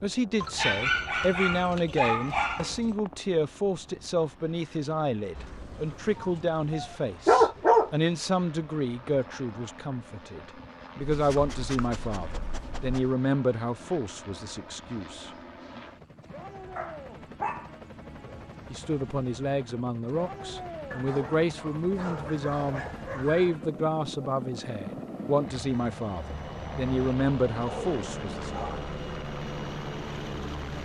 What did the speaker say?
As he did so, every now and again, a single tear forced itself beneath his eyelid and trickled down his face, and in some degree Gertrude was comforted. "Because I want to see my father." Then he remembered how false was this excuse. He stood upon his legs among the rocks, and with a graceful movement of his arm, waved the glass above his head. "Want to see my father." Then he remembered how false was this excuse.